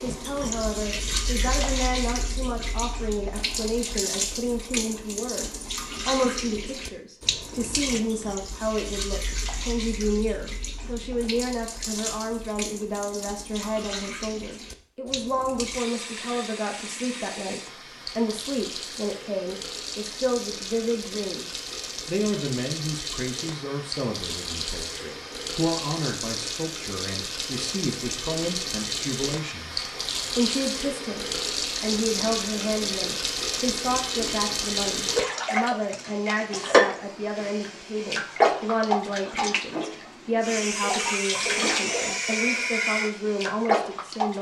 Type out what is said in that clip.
His tongue, however, regarded the man not so much offering an explanation as putting him into words, almost into pictures, to see himself how it would look, when he drew nearer, till she was near enough to put her arms round Isabel and rest her head on her shoulder. It was long before Mr. Tulliver got to sleep that night, and the sleep, when it came, was filled with vivid dreams. They are the men whose praises are celebrated in poetry, who are honored by sculpture and received with triumph and jubilation. And she had kissed him, and he had held her hand in them. His thoughts went back to the money. The mother and Maggie sat at the other end of the table, one in blank faces, the other in palpitating expectancy, and reached their father's room almost at the same moment.